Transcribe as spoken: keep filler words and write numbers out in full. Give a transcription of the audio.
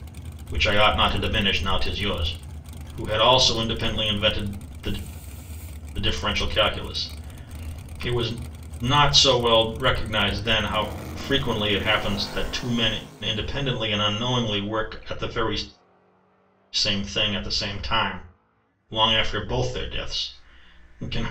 which I ought not to diminish now 'tis yours, who had also independently invented the, the differential calculus. It was not so well recognized then how frequently it happens that two men independently and unknowingly work at the very same thing at the same time, long after both their deaths, and can